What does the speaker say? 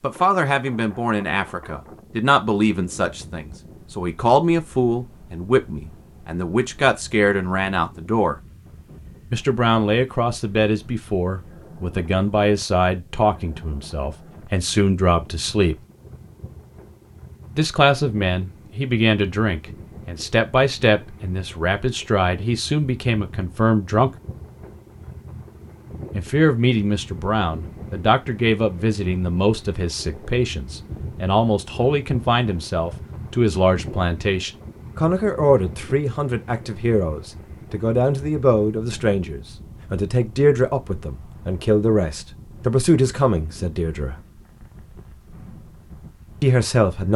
But father, having been born in Africa, did not believe in such things. So he called me a fool and whipped me, and the witch got scared and ran out the door. Mr. Brown lay across the bed as before, with a gun by his side, talking to himself, and soon dropped to sleep. This class of men, he began to drink, and step by step, in this rapid stride, he soon became a confirmed drunkard. In fear of meeting Mr. Brown, the doctor gave up visiting the most of his sick patients, and almost wholly confined himself to his large plantation. Connachar ordered 300 active heroes to go down to the abode of the strangers, and to take Deirdre up with them, and kill the rest. The pursuit is coming, said Deirdre. She herself had